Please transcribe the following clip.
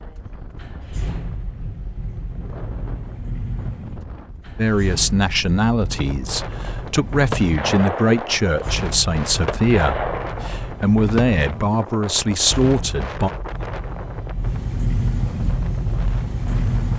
Various nationalities took refuge in the great church of St. Sophia and were there barbarously slaughtered by